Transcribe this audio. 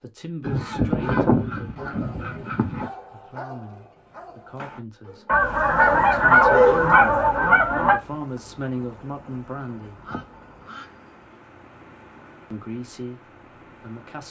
The timber's straight, the black boy, the ploughman, the carpenter's turntable open, the farmer's smelling of mutton brandy and greasy, and the